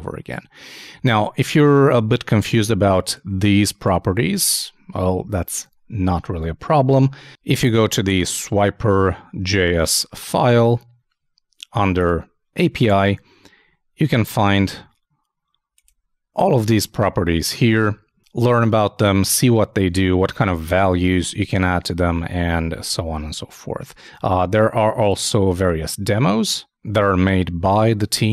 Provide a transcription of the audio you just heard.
over again. Now, if you're a bit confused about these properties, well, that's not really a problem. If you go to the Swiper.js file under API, you can find all of these properties here, learn about them, see what they do, what kind of values you can add to them, and so on and so forth. There are also various demos that are made by the team